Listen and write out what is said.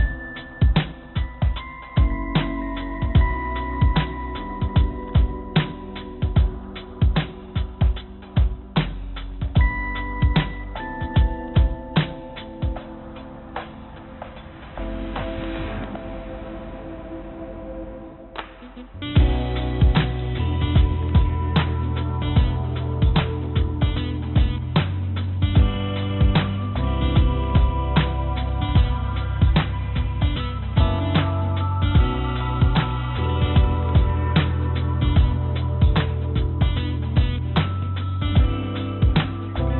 (no speech)